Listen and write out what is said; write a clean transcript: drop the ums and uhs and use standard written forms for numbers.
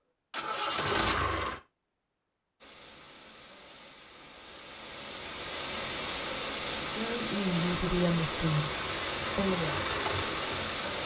Very easy to be a mystery. Oh yeah.